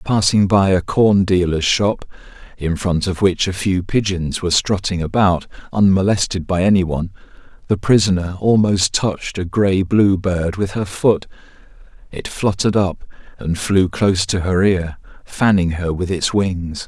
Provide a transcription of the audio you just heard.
passing by a corn dealer's shop, in front of which a few pigeons were strutting about, unmolested by anyone, the prisoner almost touched a grey-blue bird with her foot. It fluttered up and flew close to her ear, fanning her with its wings.